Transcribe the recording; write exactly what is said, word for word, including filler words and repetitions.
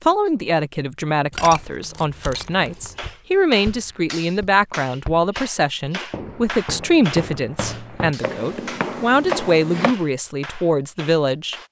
Following the etiquette of dramatic authors on first nights, he remained discreetly in the background while the procession, with extreme diffidence and the goat, wound its way lugubriously towards the village.